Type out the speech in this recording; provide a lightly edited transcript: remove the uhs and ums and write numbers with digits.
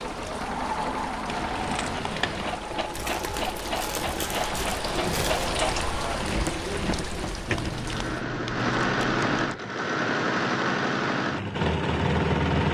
(no speech)